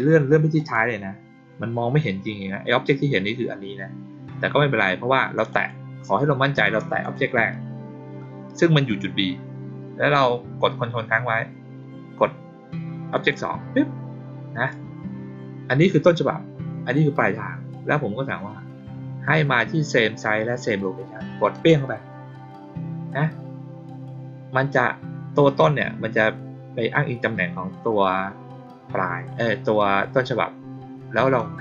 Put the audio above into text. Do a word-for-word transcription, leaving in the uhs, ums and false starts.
เลื่อนเลื่อนไปที่ท้ายเลยนะมันมองไม่เห็นจริงนะไอ้อ็อบเจกต์ที่เห็นนี่คืออันนี้นะแต่ก็ไม่เป็นไรเพราะว่าเราแตะขอให้เรามั่นใจเราแตะอ็อบเจกต์แรกซึ่งมันอยู่จุด B แล้วเรากดคอนโทรลค้างไว้กดอ็อบเจกต์สองปึ๊บนะอันนี้คือต้นฉบับอันนี้คือปลายทางแล้วผมก็สั่งว่าให้มาที่ same size และ same location กดเปี้ยงเข้าไปนะมันจะตัวต้นเนี่ยมันจะไปอ้างอิงตำแหน่งของตัวปลายเออตัวต้นฉบับแล้วเรา